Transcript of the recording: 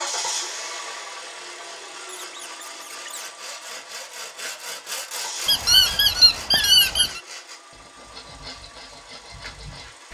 (no speech)